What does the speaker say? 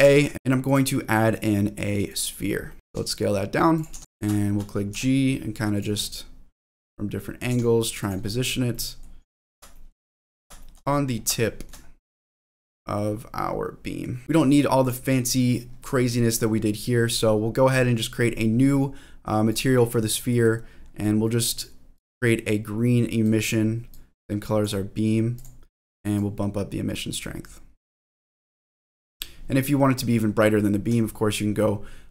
A, and I'm going to add in a sphere. Let's scale that down, and we'll click G and kind of just from different angles, try and position it on the tip of our beam. We don't need all the fancy craziness that we did here, so we'll go ahead and just create a new material for the sphere, and we'll just create a green emission, then colors our beam, and we'll bump up the emission strength. And if you want it to be even brighter than the beam, of course, you can go